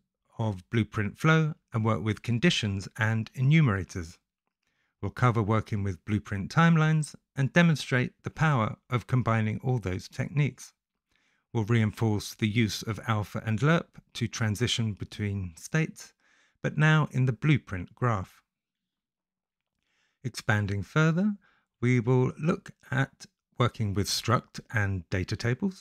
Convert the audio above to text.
of Blueprint Flow and work with conditions and enumerators. We'll cover working with Blueprint timelines and demonstrate the power of combining all those techniques. We'll reinforce the use of alpha and lerp to transition between states, but now in the Blueprint graph. Expanding further, we will look at working with struct and data tables,